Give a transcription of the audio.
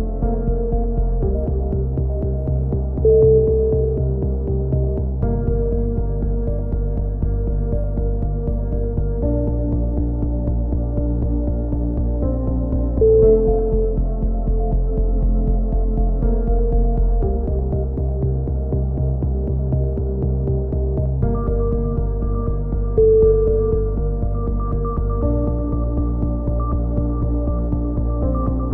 (no speech)